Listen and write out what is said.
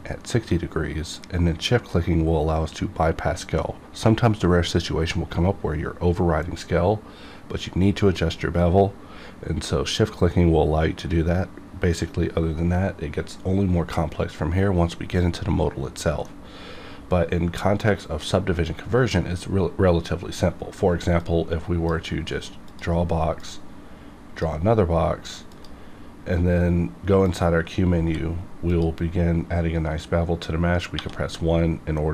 at 60 degrees, and then shift clicking will allow us to bypass scale. Sometimes the rare situation will come up where you're overriding scale, but you need to adjust your bevel, and so shift clicking will allow you to do that. Basically, other than that, it gets only more complex from here once we get into the modal itself. But in context of subdivision conversion, it's relatively simple. For example, if we were to just draw a box, draw another box, and then go inside our Q menu, we will begin adding a nice bevel to the mesh. We can press 1 in order